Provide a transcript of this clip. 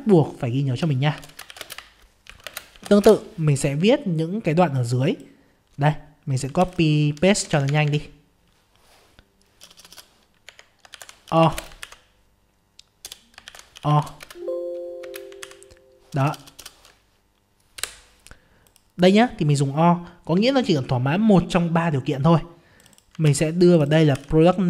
buộc phải ghi nhớ cho mình nha. Tương tự mình sẽ viết những cái đoạn ở dưới. Đây, mình sẽ copy paste cho nó nhanh đi. Đó. Đây nhá, thì mình dùng có nghĩa là chỉ cần thỏa mãn một trong 3 điều kiện thôi. Mình sẽ đưa vào đây là product